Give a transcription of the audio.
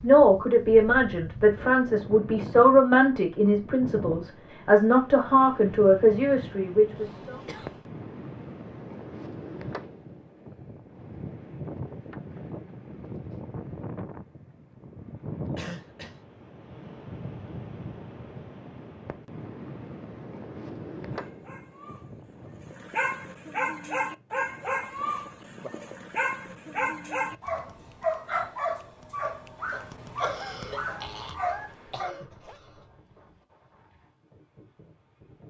Nor could it be imagined that Francis would be so romantic in his principles as not to hearken to a casuistry which was so